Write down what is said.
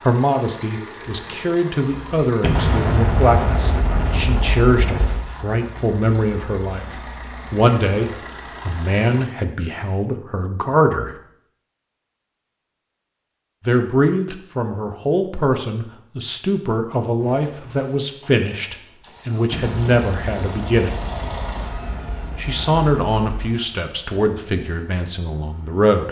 Her modesty was carried to the other extreme with blackness. She cherished a frightful memory of her life. One day, a man had beheld her garter. There breathed from her whole person the stupor of a life that was finished, and which had never had a beginning. She sauntered on a few steps toward the figure advancing along the road.